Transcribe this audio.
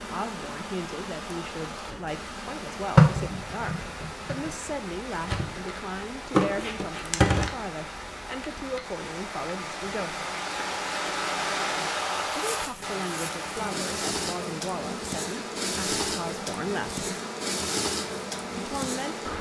而我现在在注意like point as well, just in the dark. But Miss Sedney laughed and declined to bear him company any farther, and took a corner and followed Mr. Joseph. "You don't talk the language of flowers at Bog and Walla, Sedney," asked Osborne, laughing. "Upon men,